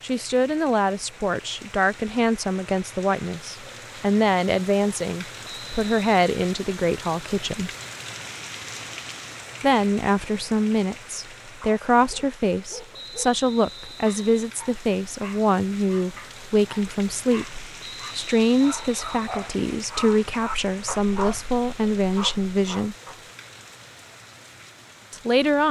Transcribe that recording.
She stood in the latticed porch, dark and handsome against the whiteness, and then, advancing, put her head into the great hall kitchen. Then, after some minutes, there crossed her face such a look as visits the face of one who, waking from sleep, strains his faculties to recapture some blissful and vanishing vision. Later on,